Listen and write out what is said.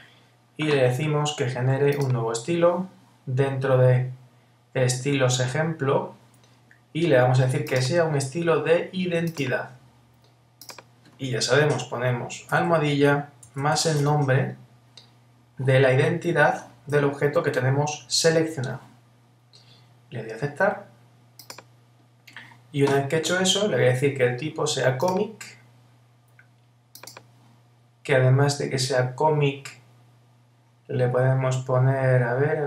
y le decimos que genere un nuevo estilo dentro de estilos ejemplo y le vamos a decir que sea un estilo de identidad. Y ya sabemos, ponemos almohadilla más el nombre de la identidad del objeto que tenemos seleccionado. Le doy a aceptar y una vez que he hecho eso le voy a decir que el tipo sea comic, que además de que sea comic le podemos poner, a ver,